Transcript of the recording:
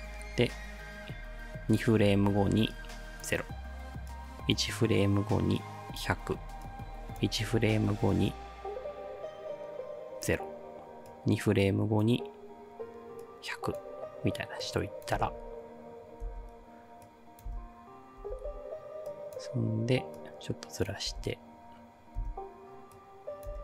で、2フレーム後に0、1フレーム後に100、1フレーム後に0、2フレーム後に100みたいなしといたら、そんでちょっとずらして